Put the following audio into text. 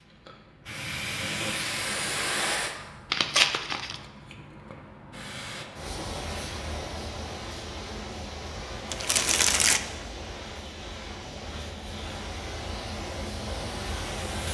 (no speech)